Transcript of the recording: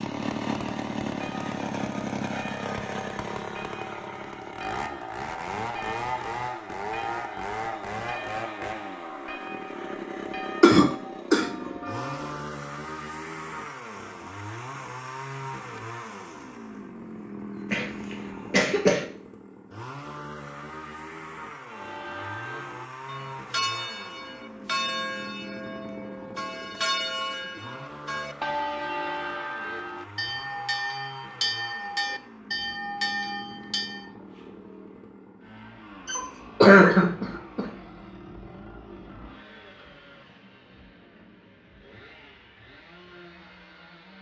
(no speech)